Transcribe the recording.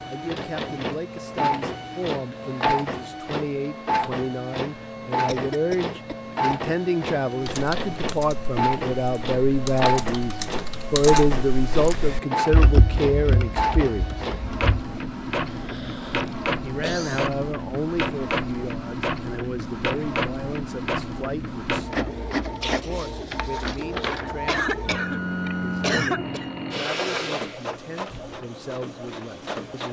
I give Captain Blake Costelli's poem in pages 28 to 29, and I would urge intending travelers not to depart from it without very valid reason, for it is the result of considerable care and experience. He ran, however, only for a few yards, and it was the very violence of his flight which stopped him. Of course, with means of transport his limited, travellers must content themselves with less.